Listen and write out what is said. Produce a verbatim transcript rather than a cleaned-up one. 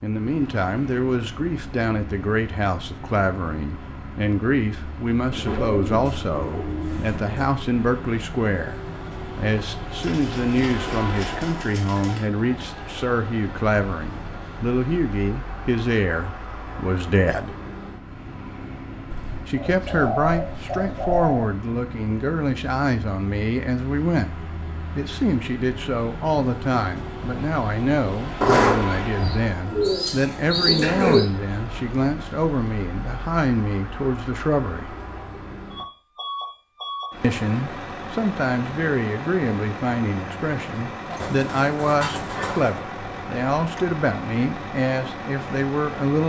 In the meantime there was grief down at the great house of Clavering, and grief, we must suppose also, at the house in Berkeley Square. As soon as the news from his country home had reached Sir Hugh Clavering, little Hughie, his heir, was dead. She kept her bright, straightforward-looking, girlish eyes on me as we went. It seemed she did so all the time, but now I know, better than I did then, that every now and then she glanced over me and behind me towards the shrubbery. Sometimes very agreeably finding expression, that I was clever. They all stood about me as if they were a little